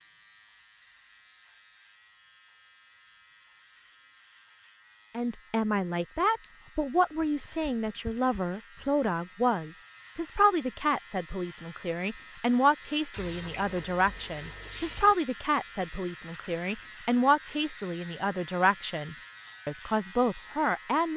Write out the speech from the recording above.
And am I like that? But what were you saying that your lover, Clodagh, was? "'Tis probably the cat," said Policeman Cleary, and walked hastily in the other direction. "'Tis probably the cat," said Policeman Cleary, and walked hastily in the other direction. Caused both her and